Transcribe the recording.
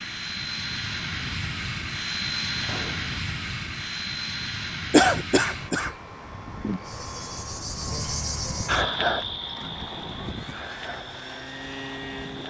(no speech)